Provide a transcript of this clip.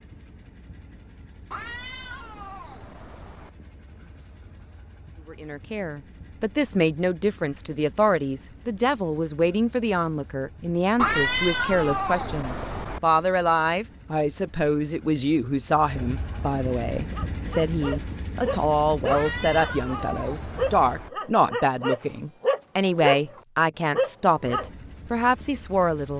Were in her care. But this made no difference to the authorities. The devil was waiting for the onlooker in the answers to his careless questions. "Father alive?" "I suppose it was you who saw him, by the way," said he. "A tall, well-set-up young fellow. Dark, not bad-looking. Anyway, I can't stop it." Perhaps he swore a little.